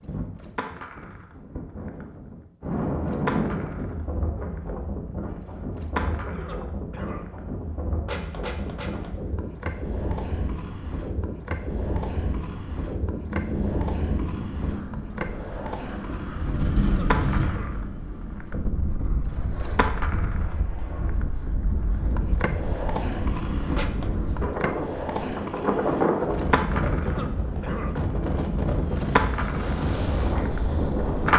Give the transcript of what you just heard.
(no speech)